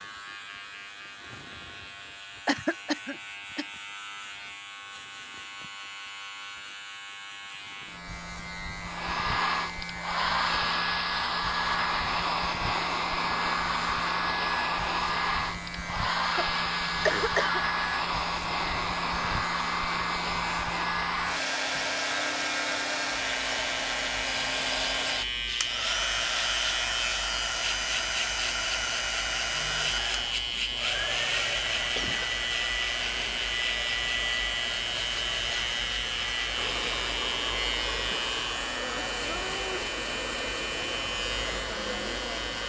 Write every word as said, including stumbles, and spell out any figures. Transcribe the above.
(no speech)